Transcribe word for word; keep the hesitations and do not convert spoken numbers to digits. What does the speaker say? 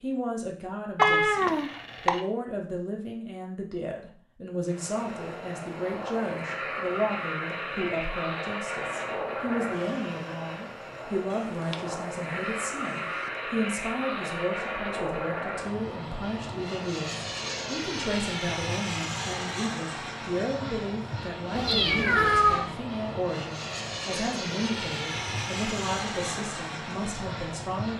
He was a God of Jesse, the Lord of the living and the dead, and was exalted as the great judge, the lawgiver who upheld justice. He was the enemy of law. He loved righteousness and hated sin. He inspired his worshippers with rectitude and punished evildoers. We can trace in Babylonian and Egypt the early belief that likely leaders had female origin, as has been indicated, the mythological system must have been strongly